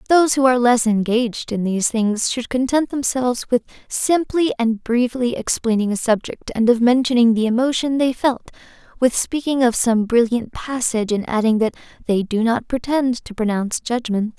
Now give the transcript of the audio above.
Those who are less engaged in these things should content themselves with simply and briefly explaining a subject and of mentioning the emotion they felt, with speaking of some brilliant passage and adding that they do not pretend to pronounce judgment.